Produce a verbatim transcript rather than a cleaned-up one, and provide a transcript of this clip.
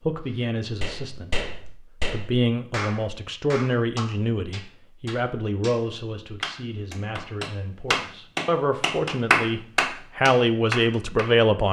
Hooke began as his assistant, but being of the most extraordinary ingenuity, he rapidly rose so as to exceed his master in importance. However, fortunately, Halley was able to prevail upon